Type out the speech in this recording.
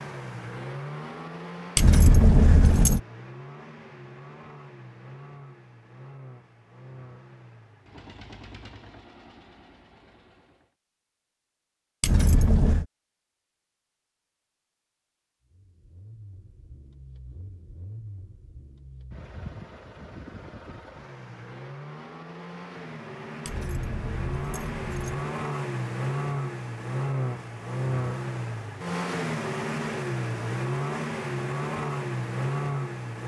(no speech)